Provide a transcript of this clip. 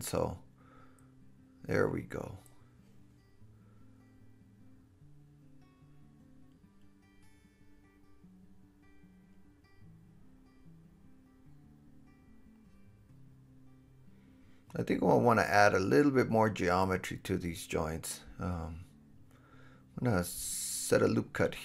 So there we go. I think I'll want to add a little bit more geometry to these joints. I'm going to set a loop cut